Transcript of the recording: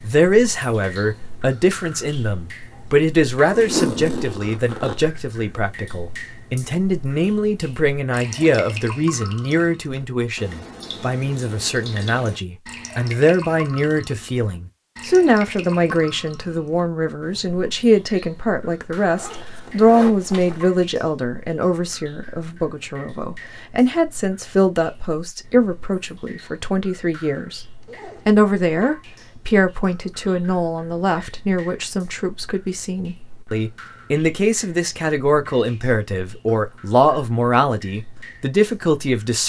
There is, however, a difference in them, but it is rather subjectively than objectively practical, intended namely to bring an idea of the reason nearer to intuition, by means of a certain analogy, and thereby nearer to feeling. Soon after the migration to the warm rivers, in which he had taken part like the rest, Dron was made village elder and overseer of Bogucharovo, and had since filled that post irreproachably for 23 years. And over there, Pierre pointed to a knoll on the left, near which some troops could be seen. In the case of this categorical imperative, or law of morality, the difficulty of discerning